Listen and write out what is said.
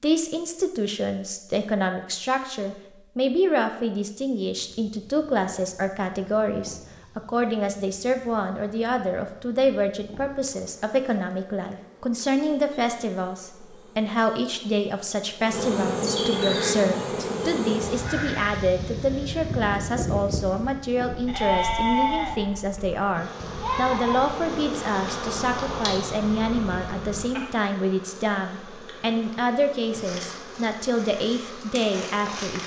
These institutions, the economic structure, may be roughly distinguished into two classes or categories, according as they serve one or the other of two divergent purposes of economic life. Concerning the festivals, and how each day of such festival is to be observed. To this is to be added that the leisure class has also a material interest in leaving things as they are. Now the law forbids us to sacrifice any animal at the same time with its dam, and in other cases, not till the 8th day after its